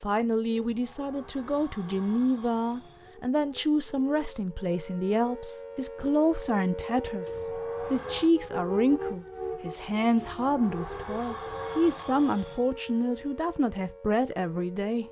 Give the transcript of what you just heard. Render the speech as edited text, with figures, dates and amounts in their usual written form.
Finally we decided to go to Geneva and then choose some resting place in the Alps. His clothes are in tatters, his cheeks are wrinkled, his hands hardened with toil. He is some unfortunate who does not have bread every day.